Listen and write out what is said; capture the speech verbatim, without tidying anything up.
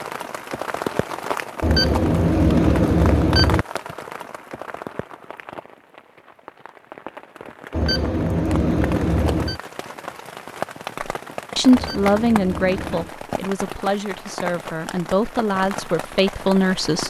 Loving and grateful, it was a pleasure to serve her, and both the lads were faithful nurses.